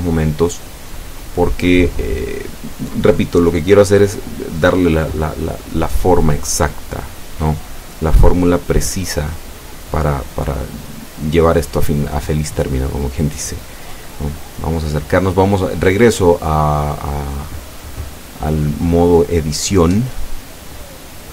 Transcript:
momentos, porque repito, lo que quiero hacer es darle la forma exacta, ¿no? La fórmula precisa para llevar esto a feliz término, como quien dice, ¿no? Vamos a acercarnos, regreso al modo edición.